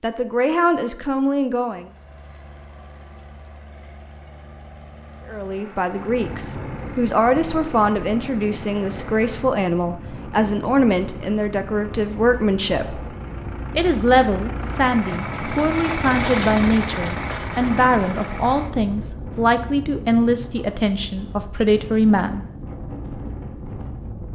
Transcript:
that the Greyhound is comely going early by the Greeks, whose artists were fond of introducing this graceful animal as an ornament in their decorative workmanship. It is level, sandy, poorly planted by nature, and barren of all things likely to enlist the attention of predatory man.